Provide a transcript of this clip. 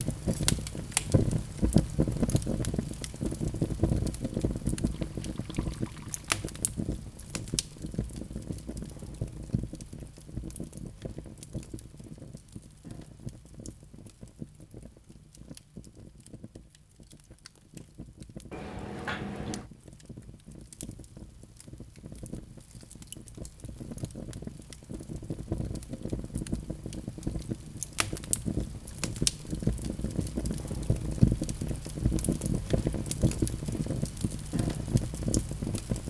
(no speech)